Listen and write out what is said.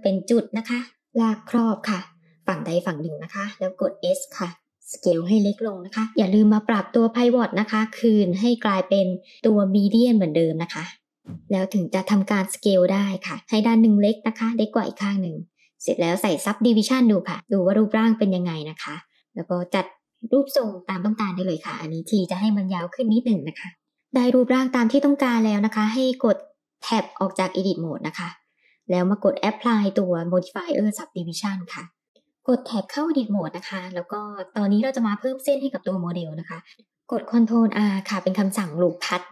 เป็นจุดนะคะลากครอบค่ะฝั่งใดฝั่งหนึ่งนะคะแล้วกด S ค่ะสเกลให้เล็กลงนะคะอย่าลืมมาปรับตัว Pivot นะคะคืนให้กลายเป็นตัว Median เหมือนเดิมนะคะแล้วถึงจะทำการสเกลได้ค่ะให้ด้านหนึ่งเล็กนะคะเล็กกว่าอีกข้างหนึ่งเสร็จแล้วใส่ Subdivision ดูค่ะดูว่ารูปร่างเป็นยังไงนะคะแล้วก็จัดรูปทรงตามต้องการได้เลยค่ะอันนี้ทีจะให้มันยาวขึ้นนิดหนึ่งนะคะได้รูปร่างตามที่ต้องการแล้วนะคะให้กดแท็บออกจาก Edit Mode นะคะแล้วมากด Apply ตัว Modifier Subdivision ค่ะกดแท็บเข้า Edit Mode นะคะแล้วก็ตอนนี้เราจะมาเพิ่มเส้นให้กับตัวโมเดลนะคะกด Ctrl R ค่ะเป็นคำสั่ง Loop Cut